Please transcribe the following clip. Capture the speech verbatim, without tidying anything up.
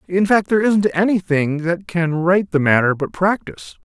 In fact, there isn't anything that can right the matter but practice.